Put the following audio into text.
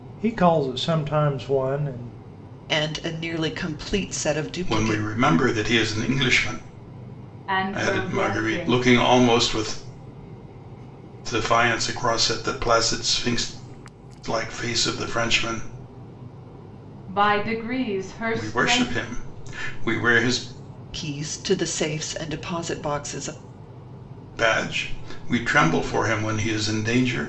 He calls it sometimes one, and a nearly complete set of duplicates. When we remember that he is an Englishman, added Marguerite, looking almost with defiance across at the placid sphinx-like face of the Frenchman. By degrees, we worship him. We wear his keys to the safes and deposit boxes. Badge. We tremble for him when he is in danger.